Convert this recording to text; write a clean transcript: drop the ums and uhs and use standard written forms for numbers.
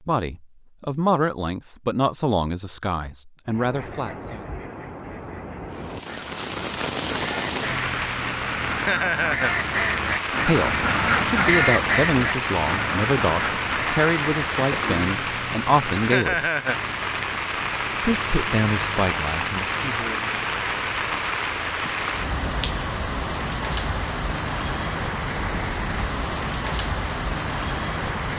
Body of moderate length, but not so long as the skies, and rather flat side. Tail should be about 7 inches long, never dark, carried with a slight bend, and often gaily. Please put down his spyglass in the keyboard.